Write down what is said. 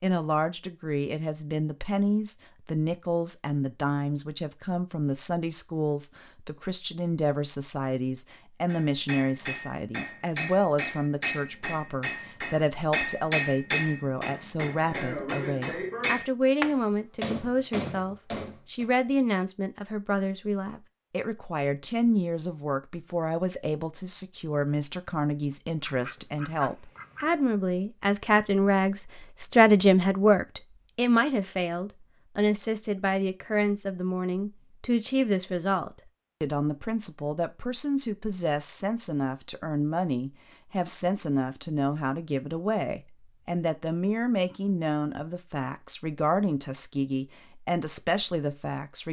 In a large degree it has been the pennies, the nickels, and the dimes which have come from the Sunday schools, the Christian Endeavor societies, and the missionary societies, as well as from the church proper, that have helped to elevate the Negro at so rapid a rate. After waiting a moment to compose herself, she read the announcement of her brother's relapse. It required 10 years of work before I was able to secure Mr. Carnegie's interest and help. Admirably as Captain Wragge's stratagem had worked, it might have failed, unassisted by the occurrence of the morning, to achieve this result. On the principle that persons who possess sense enough to earn money have sense enough to know how to give it away, and that the mere making known of the facts regarding Tuskegee, and especially the facts